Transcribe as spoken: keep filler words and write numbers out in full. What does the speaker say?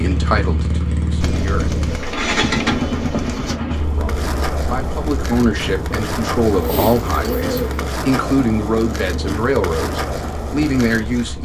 entitled to use the earth by public ownership and control of all highways, including roadbeds and railroads, leaving their use